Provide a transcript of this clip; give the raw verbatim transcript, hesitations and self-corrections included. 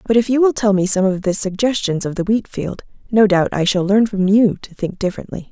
But if you will tell me some of the suggestions of the wheat field, no doubt I shall learn from you to think differently.